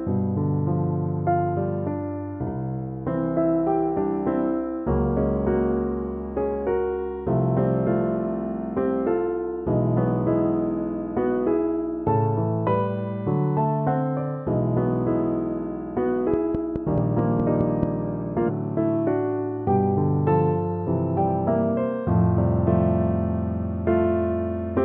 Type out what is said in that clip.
(no speech)